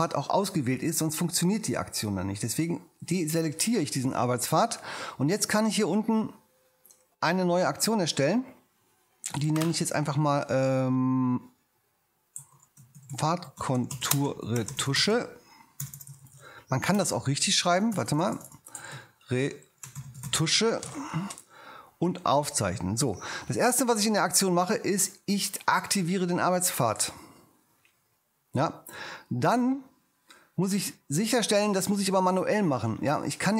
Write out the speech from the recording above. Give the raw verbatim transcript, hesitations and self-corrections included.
auch ausgewählt ist, sonst funktioniert die Aktion dann nicht. Deswegen deselektiere ich diesen Arbeitspfad und jetzt kann ich hier unten eine neue Aktion erstellen. Die nenne ich jetzt einfach mal ähm, Pfadkonturretusche. Man kann das auch richtig schreiben. Warte mal. Retusche und aufzeichnen. So, das erste, was ich in der Aktion mache, ist, ich aktiviere den Arbeitspfad. Ja, dann muss ich sicherstellen, das muss ich aber manuell machen. Ja, ich kann